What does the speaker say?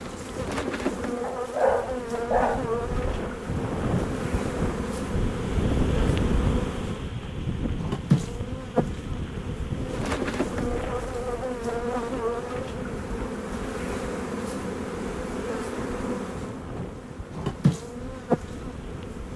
(no speech)